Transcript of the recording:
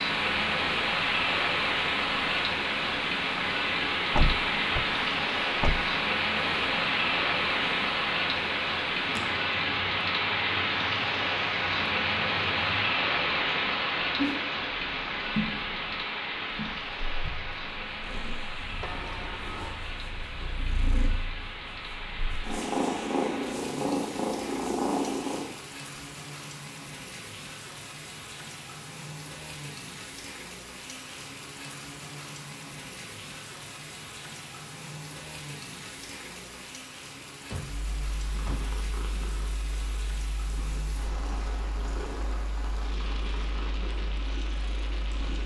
(no speech)